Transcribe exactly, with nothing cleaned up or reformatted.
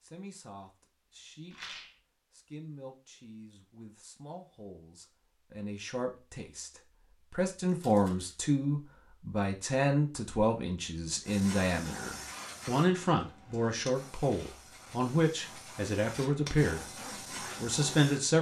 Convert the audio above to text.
semi-soft sheep skim milk cheese with small holes and a sharp taste. Preston forms two by ten to twelve inches in diameter. One in front bore a short pole, on which, as it afterwards appeared, were suspended several